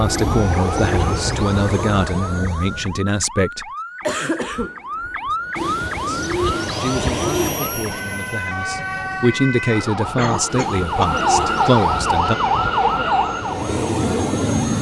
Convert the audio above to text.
past a corner of the house to another garden, more ancient in aspect. She was in front of the portion of the house, which indicated a far statelier past, closed and